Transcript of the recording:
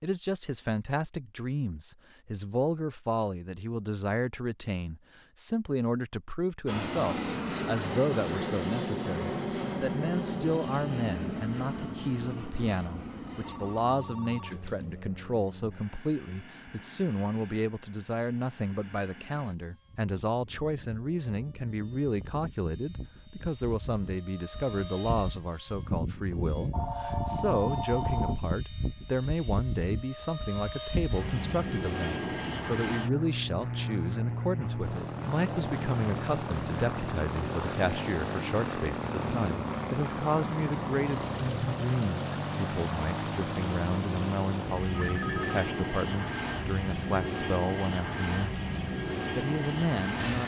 It is just his fantastic dreams, his vulgar folly that he will desire to retain, simply in order to prove to himself, as though that were so necessary, that men still are men and not the keys of a piano, which the laws of nature threaten to control so completely that soon one will be able to desire nothing but by the calendar, and as all choice and reasoning can be really calculated, because there will someday be discovered the laws of our so-called free will, so, joking apart, there may one day be something like a table constructed of them, so that we really shall choose in accordance with it. Mike was becoming accustomed to deputizing for the cashier for short spaces of time. "It has caused me the greatest inconvenience," he told Mike, drifting round in a melancholy way to the cash department during a slack spell one afternoon, "that he is a man and not